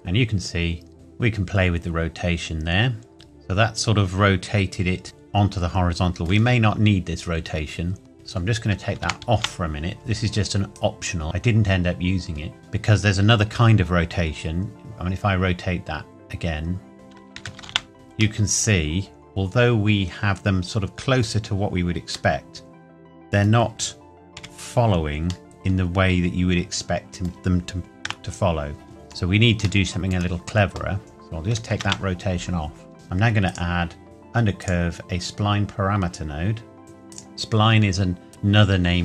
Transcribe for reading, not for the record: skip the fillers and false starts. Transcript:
And you can see we can play with the rotation there. So that sort of rotated it onto the horizontal. We may not need this rotation, so I'm just going to take that off for a minute. This is just an optional. I didn't end up using it because there's another kind of rotation. I mean, if I rotate that again, you can see, although we have them sort of closer to what we would expect, they're not following in the way that you would expect them to follow. So we need to do something a little cleverer. So I'll just take that rotation off. I'm now going to add under curve a spline parameter node. Spline is another name